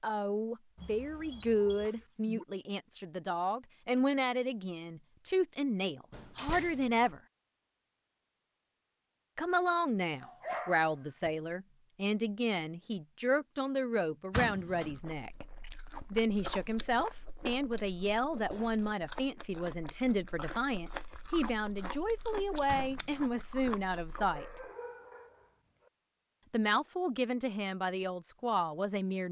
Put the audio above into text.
"Oh, very good," mutely answered the dog, and went at it again, tooth and nail, harder than ever. "Come along now," growled the sailor, and again he jerked on the rope around Ruddy's neck. Then he shook himself, and with a yell that one might have fancied was intended for defiance, he bounded joyfully away and was soon out of sight. The mouthful given to him by the old squaw was a mere